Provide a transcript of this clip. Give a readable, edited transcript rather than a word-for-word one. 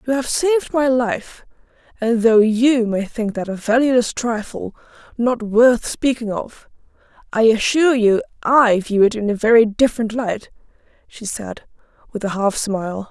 You have saved my life, and though you may think that a valueless trifle, not worth speaking of, I assure you I view it in a very different light," she said, with a half-smile.